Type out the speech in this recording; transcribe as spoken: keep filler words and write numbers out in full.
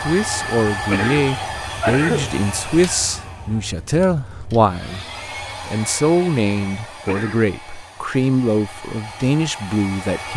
Swiss or Goulet, aged in Swiss Neuchâtel wine, and so named for the grape, cream loaf of Danish blue that